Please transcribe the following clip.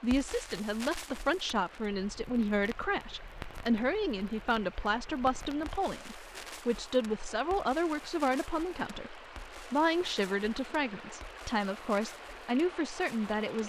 The assistant had left the front shop for an instant when he heard a crash, and hurrying in he found a plaster bust of Napoleon, which stood with several other works of art upon the counter, lying shivered into fragments. Time, of course, I knew for certain that it was